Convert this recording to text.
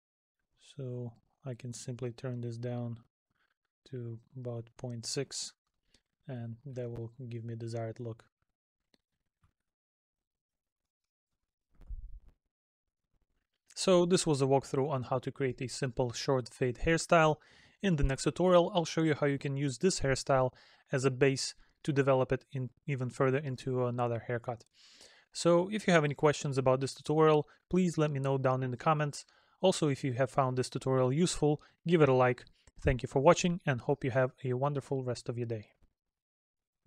So I can simply turn this down to about 0.6 and that will give me desired look. So this was a walkthrough on how to create a simple short fade hairstyle. In the next tutorial, I'll show you how you can use this hairstyle as a base to develop it even further into another haircut. So if you have any questions about this tutorial, please let me know down in the comments. Also, if you have found this tutorial useful, give it a like. Thank you for watching and hope you have a wonderful rest of your day.